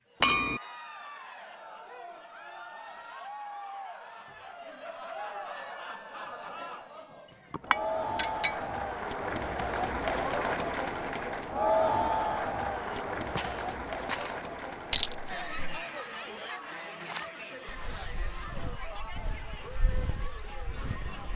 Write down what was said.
(no speech)